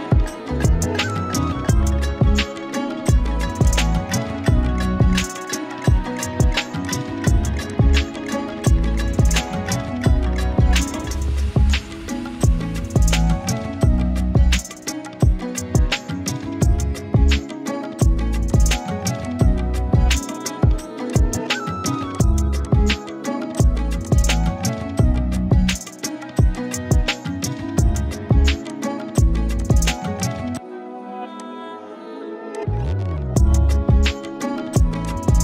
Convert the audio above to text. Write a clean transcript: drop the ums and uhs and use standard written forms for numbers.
(no speech)